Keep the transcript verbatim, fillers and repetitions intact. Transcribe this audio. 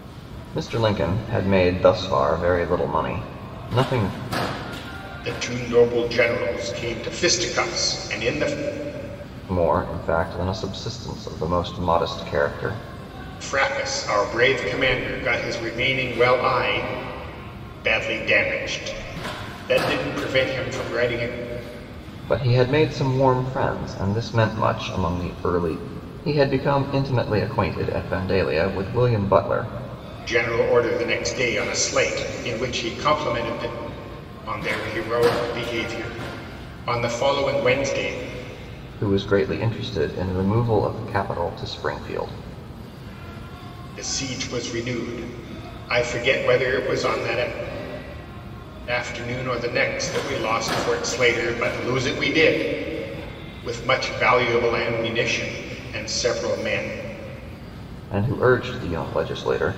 Mister Lincoln had made thus far very little money. Nothing. The two noble generals came to fisticuffs, and in the... More, in fact, than a subsistence of the most modest character. Fracas, our brave commander, got his remaining well-eye badly damaged. That didn't prevent him from writing it. But he had made some warm friends, and this meant much among the early... He had become intimately acquainted at Vandalia with William Butler. General ordered the next day on a slate, in which he complimented them on their heroic behavior. On the following Wednesday, who was greatly interested in the removal of the capital to Springfield. The siege was renewed. I forget whether it was on that afternoon or the next that we lost Fort Slater, but lose it we did, with much valuable ammunition and several men. And who urged the young legislator